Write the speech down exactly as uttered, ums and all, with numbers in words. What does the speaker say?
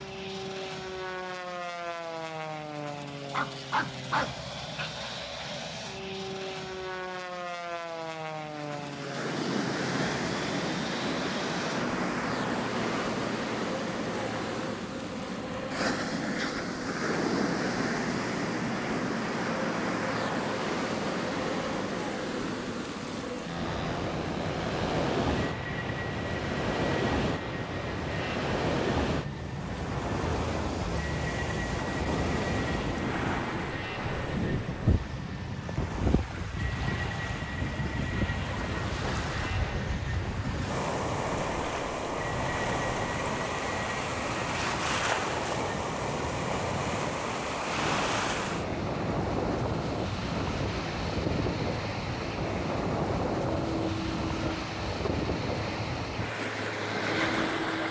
(no speech)